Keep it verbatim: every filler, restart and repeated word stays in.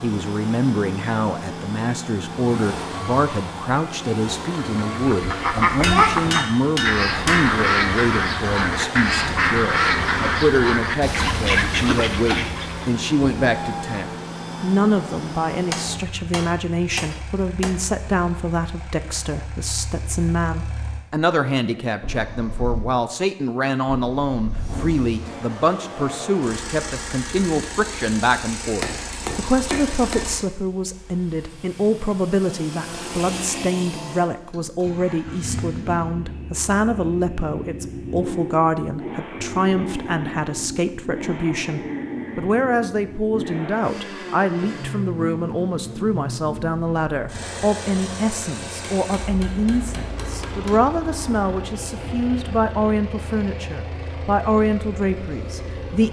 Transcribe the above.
He was remembering how, at the master's order, Bart had crouched at his feet in the wood, an unchained murderer hungrily waiting for an excuse to kill. I put her in a taxi cab and she had waited, and she went back to town. None of them, by any stretch of the imagination, would have been set down for that of Dexter, the Stetson man. Another handicap checked them, for while Satan ran on alone, freely, the bunched pursuers kept a continual friction back and forth. The quest of the prophet's slipper was ended. In all probability, that blood-stained relic was already eastward bound. Hassan of Aleppo, its awful guardian, had triumphed and had escaped retribution. But whereas they paused in doubt, I leaped from the room and almost threw myself down the ladder. Of any essence, or of any incense, but rather the smell which is suffused by oriental furniture, by oriental draperies, the